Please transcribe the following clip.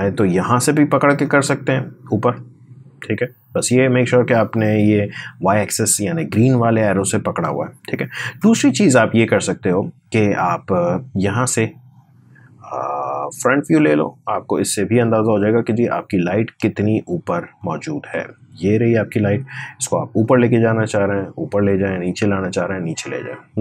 तो यहाँ से भी पकड़ के कर सकते हैं ऊपर, ठीक है। बस ये मेक श्योर कि आपने ये वाई एक्सेस यानी ग्रीन वाले एरो से पकड़ा हुआ है, ठीक है। दूसरी चीज़ आप ये कर सकते हो कि आप यहाँ से फ्रंट व्यू ले लो, आपको इससे भी अंदाज़ा हो जाएगा कि जी आपकी लाइट कितनी ऊपर मौजूद है। ये रही आपकी लाइट, इसको आप ऊपर लेके जाना चाह रहे हैं ऊपर ले जाएं, नीचे लाना चाह रहे हैं नीचे ले जाएं।